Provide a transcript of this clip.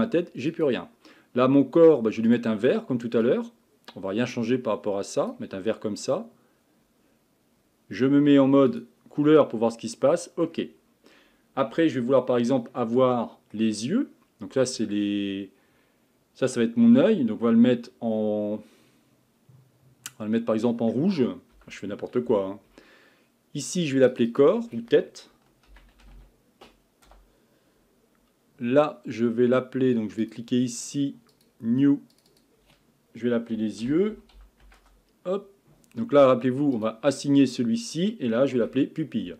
ma tête, j'ai plus rien. Là, mon corps, je vais lui mettre un vert, comme tout à l'heure. On ne va rien changer par rapport à ça. Mettre un vert comme ça. Je me mets en mode couleur pour voir ce qui se passe. OK. Après, je vais vouloir, par exemple, avoir les yeux. Donc là, c'est les... Ça va être mon œil. Donc on va le mettre en... On va le mettre, par exemple, en rouge. Je fais n'importe quoi. Hein. Ici, je vais l'appeler corps ou tête. Là, je vais l'appeler, donc je vais cliquer ici, New. Je vais l'appeler les yeux. Hop. Donc là, rappelez-vous, on va assigner celui-ci. Et là, je vais l'appeler pupille.